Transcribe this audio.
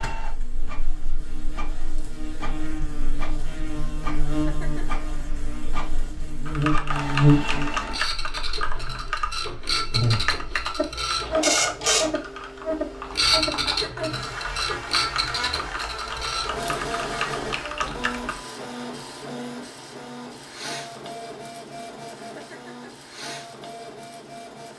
(no speech)